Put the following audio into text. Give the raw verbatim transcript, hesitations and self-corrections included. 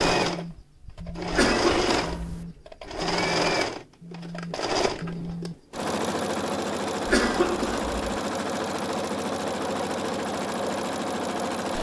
(no speech)